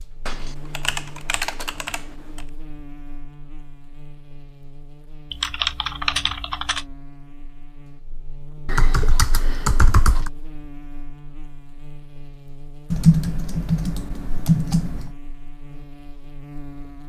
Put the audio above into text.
(no speech)